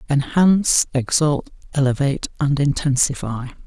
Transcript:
enhance, exalt, elevate and intensify.